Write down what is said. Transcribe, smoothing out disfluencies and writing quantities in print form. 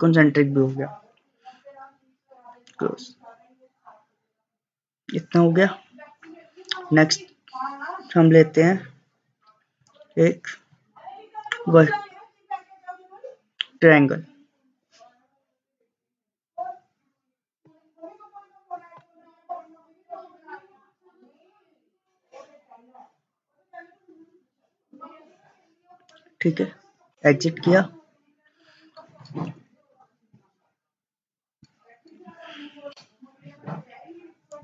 Concentric भी हो गया। क्लोज, इतना हो गया। नेक्स्ट हम लेते हैं एक ट्रायंगल। ठीक है, एग्जिट किया।